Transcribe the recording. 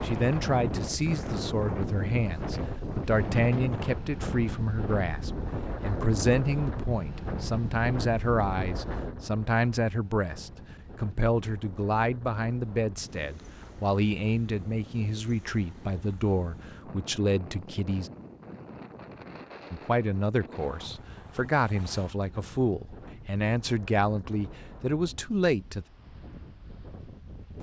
She then tried to seize the sword with her hands, but D'Artagnan kept it free from her grasp, and presenting the point, sometimes at her eyes, sometimes at her breast, compelled her to glide behind the bedstead, while he aimed at making his retreat by the door which led to Kitty's. In quite another course, forgot himself like a fool, and answered gallantly that it was too late to